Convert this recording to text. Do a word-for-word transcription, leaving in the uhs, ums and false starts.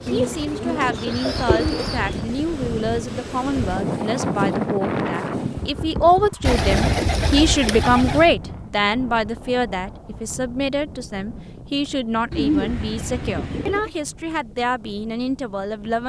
He seems to have been impelled to attack the new rulers of the Commonwealth less by the hope that if he overthrew them, he should become great, than by the fear that if he submitted to them, he should not even be secure. In our history had there been an interval of eleven